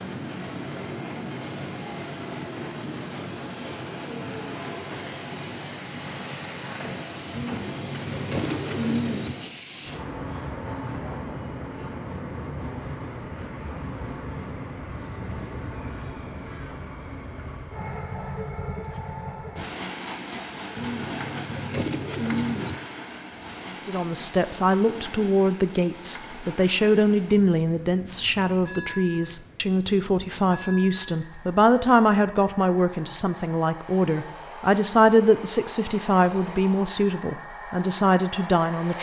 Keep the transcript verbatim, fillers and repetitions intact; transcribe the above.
On the steps, I looked toward the gates, but they showed only dimly in the dense shadow of the trees, reaching the two forty-five from Euston. But by the time I had got my work into something like order, I decided that the six fifty-five would be more suitable, and decided to dine on the